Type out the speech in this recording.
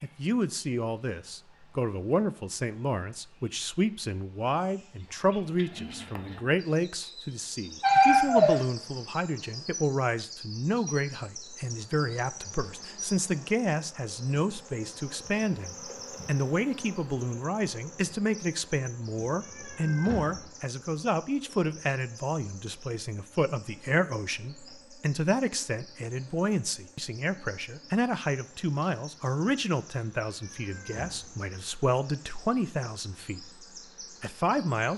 If you would see all this, go to the wonderful St. Lawrence, which sweeps in wide and troubled reaches from the Great Lakes to the sea. If you fill a balloon full of hydrogen, it will rise to no great height and is very apt to burst, since the gas has no space to expand in. And the way to keep a balloon rising is to make it expand more and more as it goes up, each foot of added volume displacing a foot of the air ocean, and to that extent added buoyancy, increasing air pressure, and at a height of 2 miles, our original 10,000 feet of gas might have swelled to 20,000 feet. At 5 miles,